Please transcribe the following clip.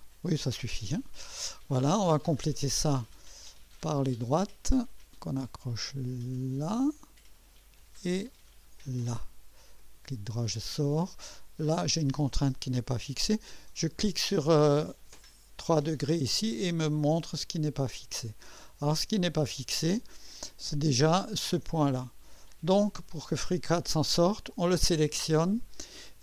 Oui, ça suffit. Hein. Voilà, on va compléter ça par les droites qu'on accroche là et là. Clic droit, je sors. Là, j'ai une contrainte qui n'est pas fixée. Je clique sur 3 degrés ici et me montre ce qui n'est pas fixé. Alors, ce qui n'est pas fixé, c'est déjà ce point-là. Donc, pour que FreeCAD s'en sorte, on le sélectionne